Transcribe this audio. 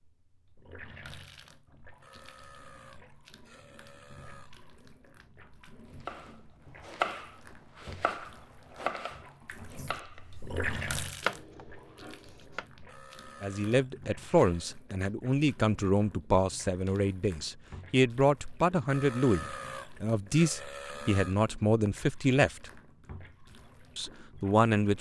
As he lived at Florence and had only come to Rome to pass 7 or 8 days, he had brought but 100 louis, and of these he had not more than 50 left. The one in which